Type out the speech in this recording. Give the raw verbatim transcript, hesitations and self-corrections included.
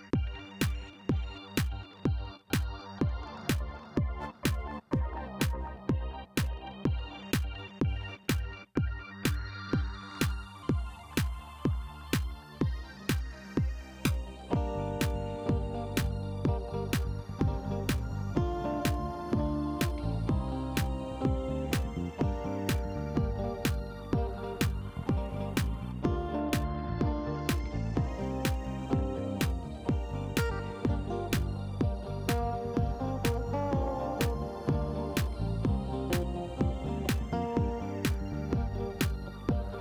(no speech)